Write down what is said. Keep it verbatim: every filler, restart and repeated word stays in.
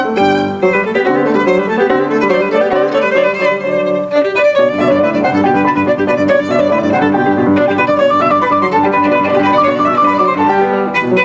(no speech)